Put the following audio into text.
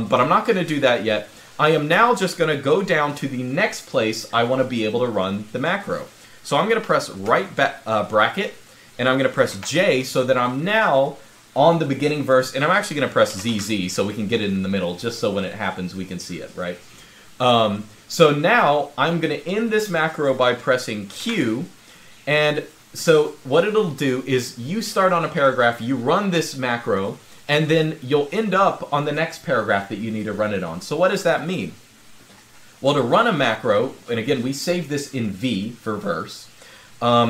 but I'm not going to do that yet. I am now just going to go down to the next place I want to be able to run the macro. So I'm going to press right bracket, and I'm going to press J so that I'm now on the beginning verse, and I'm actually going to press ZZ so we can get it in the middle, just so when it happens we can see it, right? So now I'm going to end this macro by pressing Q, and so what it'll do is you start on a paragraph, you run this macro, and then you'll end up on the next paragraph that you need to run it on. So what does that mean? Well, to run a macro, and again, we save this in V for verse,